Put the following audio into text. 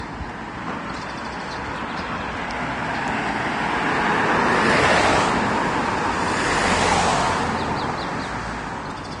(no speech)